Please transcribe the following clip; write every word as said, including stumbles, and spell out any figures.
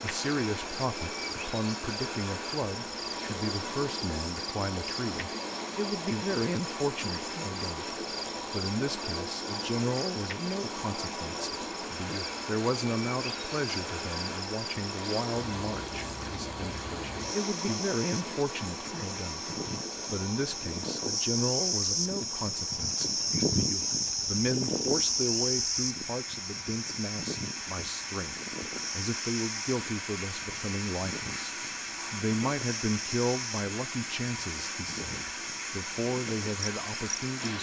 A serious prophet, upon predicting a flood, should be the first man to climb a tree. It would be very unfortunate, no doubt, but in this case a general was of no consequence. b. There was an amount of pleasure to him in watching the wild march of this vindication. It would be very unfortunate, no doubt, but in this case a general was of no consequence. v. The men forced their way through parts of the dense mass by strength, as if they were guilty for thus becoming lifeless. They might have been killed by lucky chances, he said, before they had had opportunities